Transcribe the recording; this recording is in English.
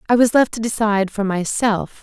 I was left to decide for myself